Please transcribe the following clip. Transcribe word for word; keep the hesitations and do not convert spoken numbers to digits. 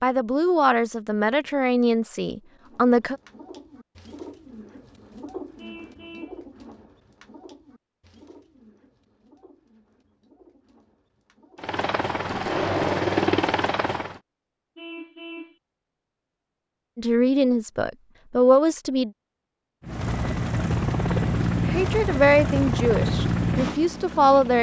by the blue waters of the Mediterranean Sea, on the coast to read in his book. But what was to be done? Hatred of everything Jewish, refused to follow their